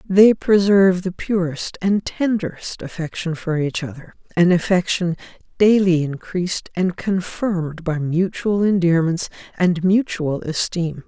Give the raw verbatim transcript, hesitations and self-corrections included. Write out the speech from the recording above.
They preserve the purest and tenderest affection for each other, an affection daily increased and confirmed by mutual endearments and mutual esteem.